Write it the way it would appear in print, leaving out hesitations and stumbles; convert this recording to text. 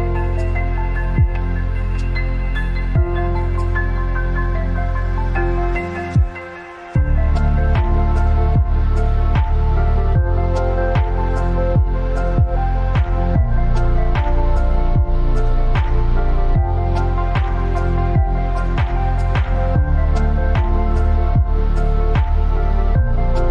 (no speech)